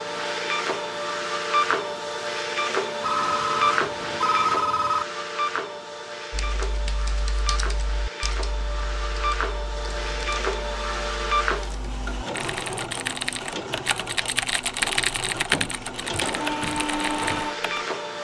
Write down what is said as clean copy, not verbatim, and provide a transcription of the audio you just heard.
(no speech)